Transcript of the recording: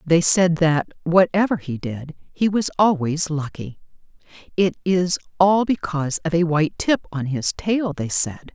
They said that whatever he did, he was always lucky. It is all because of a white tip on his tail, they said.